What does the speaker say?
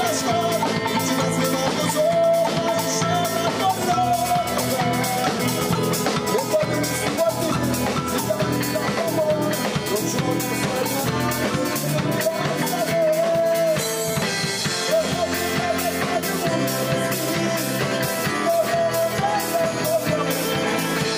(no speech)